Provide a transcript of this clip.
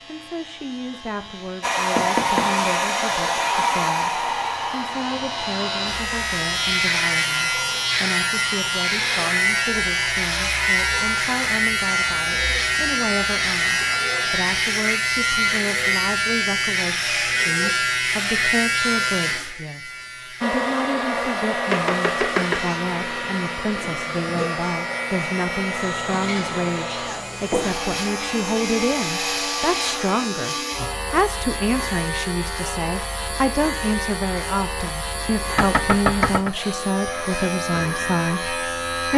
and so she used afterwards my wife to hand over her books to Sarah, and Sarah would carry them to her bed and devour them, and after she had read each volume, she would examine it and tell Ermengarde about it in a way of her own, but afterwards she preserved lively recollections of the character of Robespierre, and did not even forget Marie Antoinette and the Princess de Lamballe. There's nothing so strong as rage, except what makes you hold it in. That's stronger. As to answering, she used to say, I don't answer very often. Can't help being dull, she said, with a resigned sigh.